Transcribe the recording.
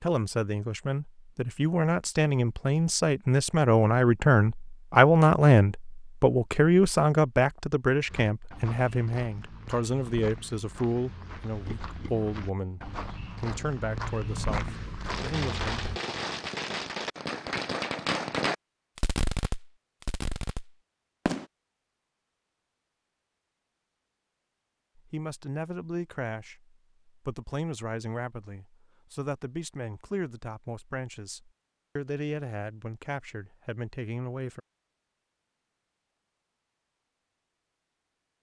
"Tell him," said the Englishman, "that if you are not standing in plain sight in this meadow when I return, I will not land, but will carry Usanga back to the British camp and have him hanged. Tarzan of the Apes is a fool and a weak old woman." And he turned back toward the south. The Englishman he must inevitably crash, but the plane was rising rapidly, so that the beastman cleared the topmost branches. The fear that he had had when captured had been taken away from him.